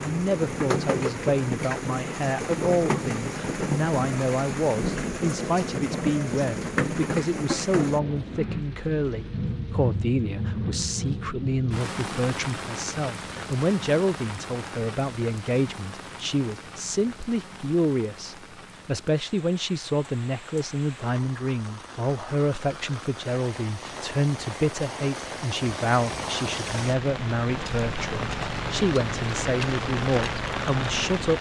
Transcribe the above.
Never thought I was vain about my hair of all things. Now I know I was, in spite of its being red, because it was so long and thick and curly. Cordelia was secretly in love with Bertram herself, and when Geraldine told her about the engagement, she was simply furious. Especially when she saw the necklace and the diamond ring. All her affection for Geraldine turned to bitter hate, and she vowed that she should never marry Bertram. She went insane with remorse and was shut up